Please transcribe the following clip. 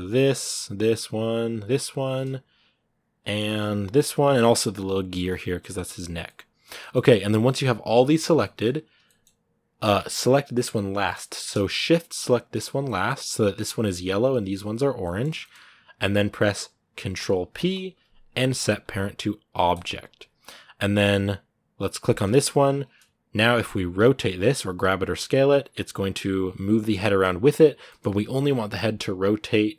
this one, and this one, and also the little gear here because that's his neck. Okay, and then once you have all these selected, select this one last. So Shift select this one last so that this one is yellow and these ones are orange, and then press Control P and set parent to object. And then let's click on this one. Now if we rotate this or grab it or scale it, it's going to move the head around with it, but we only want the head to rotate